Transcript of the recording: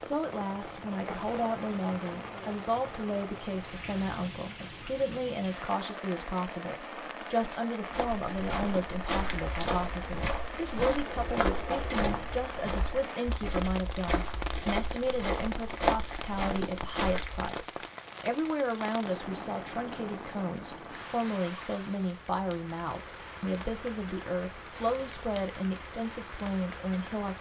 So at last, when I could hold out no longer, I resolved to lay the case before my uncle as prudently and as cautiously as possible, just under the form of an almost impossible hypothesis. This worthy couple were facing us just as a Swiss innkeeper might have done, and estimated their imperfect hospitality at the highest price. Everywhere around us we saw truncated cones, formerly so many fiery mouths. The abysses of the earth slowly spread in extensive plains or in hillock